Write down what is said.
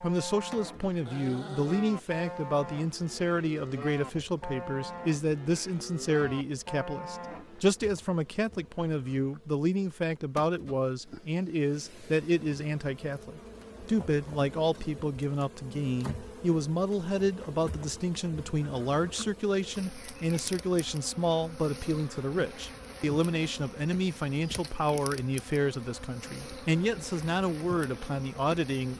From the socialist point of view, the leading fact about the insincerity of the great official papers is that this insincerity is capitalist. Just as from a Catholic point of view, the leading fact about it was, and is, that it is anti-Catholic. Stupid, like all people given up to gain, he was muddle-headed about the distinction between a large circulation and a circulation small but appealing to the rich, the elimination of enemy financial power in the affairs of this country, and yet says not a word upon the auditing